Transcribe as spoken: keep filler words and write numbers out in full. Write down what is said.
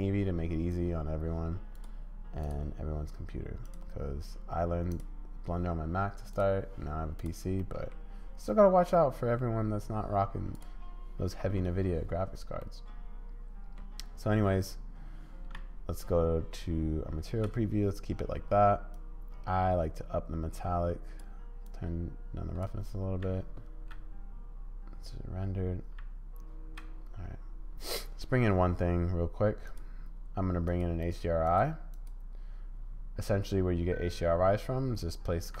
maybe to make it easy on everyone and everyone's computer, because I learned Blender on my Mac to start. Now I have a P C, but still gotta watch out for everyone that's not rocking those heavy NVIDIA graphics cards. So anyways, let's go to our material preview. Let's keep it like that. I like to up the metallic, turn down the roughness a little bit. It's rendered. All right, let's bring in one thing real quick. I'm gonna bring in an H D R I. Essentially, where you get H D R Is from is this place